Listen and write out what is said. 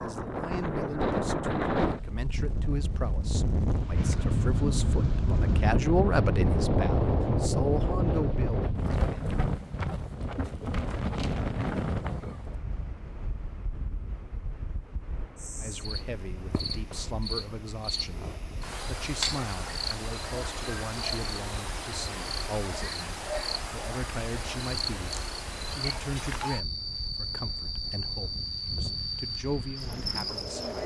as the lion willing to do such a commensurate to his prowess, might set a frivolous foot upon a casual rabbit in his path, so Hondo Bill. Eyes were heavy with the deep slumber of exhaustion, but she smiled and lay close to the one she had longed to see, always at night. However tired she might be, she had turned to Grim for comfort and hope, to jovial and happiness.